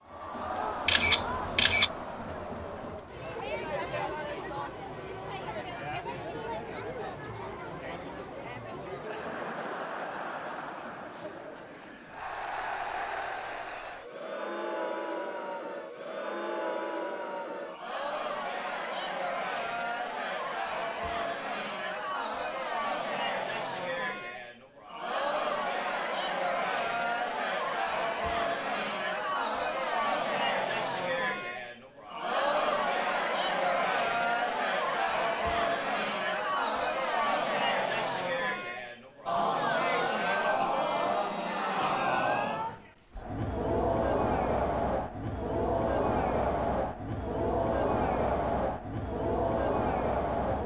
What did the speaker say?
(no speech)